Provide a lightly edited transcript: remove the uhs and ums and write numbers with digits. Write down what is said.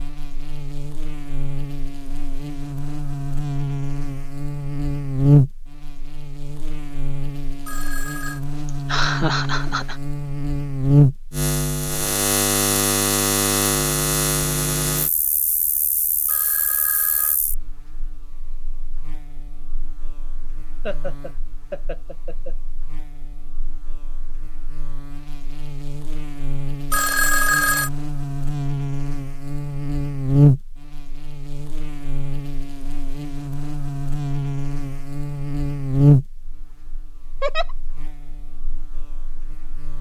(no speech)